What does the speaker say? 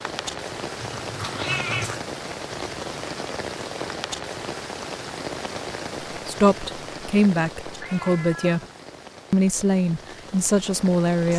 Stopped, came back, and called Bitya. Many slain in such a small area.